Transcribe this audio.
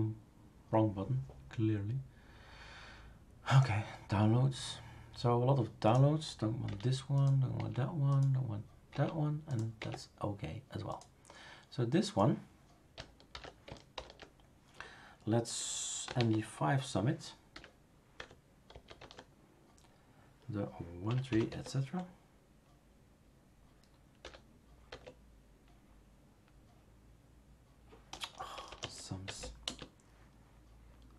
Wrong button, clearly. Okay, downloads. So a lot of downloads. Don't want this one, don't want that one, don't want that one, and that's okay as well. So this one, let's MD5 summit, the 1.3, etc.